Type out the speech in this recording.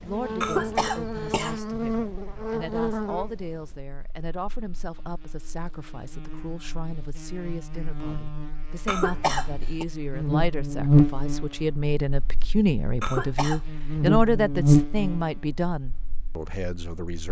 Lord Nicholas then opened his house to him, and had asked all the Dales there, and had offered himself up as a sacrifice at the cruel shrine of a serious dinner party, to say nothing of that easier and lighter sacrifice which he had made in a pecuniary point of view, in order that this thing might be done. Heads of the